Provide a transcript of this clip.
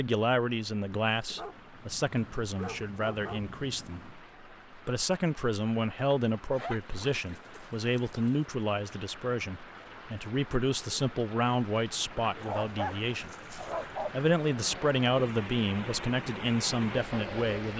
irregularities in the glass, a second prism should rather increase them. But a second prism, when held in appropriate position, was able to neutralize the dispersion and to reproduce the simple round white spot without deviation. Evidently, the spreading out of the beam was connected in some definite way with